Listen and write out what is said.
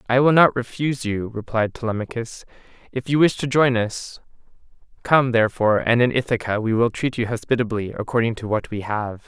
"I will not refuse you," replied Telemachus, "if you wish to join us. Come, therefore, and in Ithaca we will treat you hospitably according to what we have."